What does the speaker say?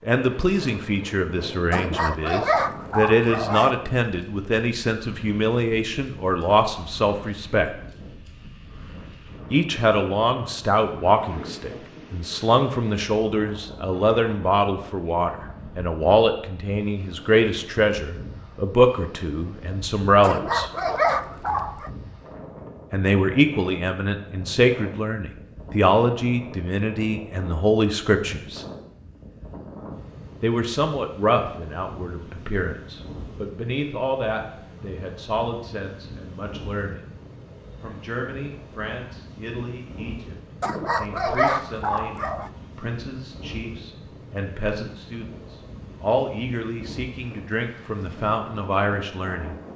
And the pleasing feature of this arrangement is that it is not attended with any sense of humiliation or loss of self-respect. Each had a long, stout walking stick, and slung from the shoulders a leathern bottle for water, and a wallet containing his greatest treasure, a book or two, and some relics. And they were equally eminent in sacred learning, theology, divinity, and the Holy Scriptures. They were somewhat rough in outward appearance, but beneath all that they had solid sense and much learning. From Germany, France, Italy, Egypt came priests and laymen, princes, chiefs, and peasant students, all eagerly seeking to drink from the fountain of Irish learning.